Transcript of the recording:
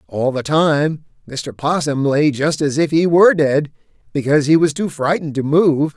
All the time, Mr. Possum lay just as if he were dead, because he was too frightened to move.